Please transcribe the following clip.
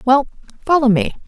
Well, follow me.